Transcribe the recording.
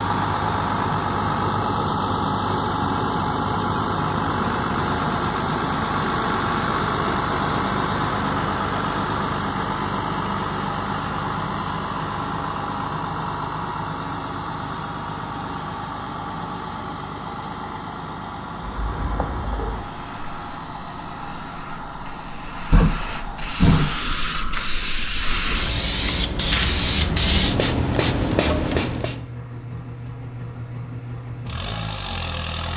(no speech)